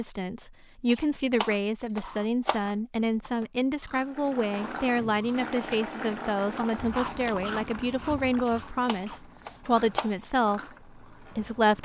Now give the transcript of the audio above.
distance, you can see the rays of the setting sun, and in some indescribable way they are lighting up the faces of those on the temple stairway like a beautiful rainbow of promise, while the tomb itself is left